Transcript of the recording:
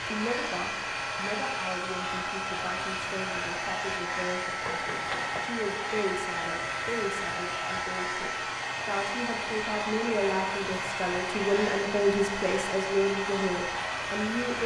Never arguing completed by his stories and started with very surprising. She was very silent and very sick. Thus he had thought out many a laughing death struggle to win and hold his place as Lord of the Hall, and knew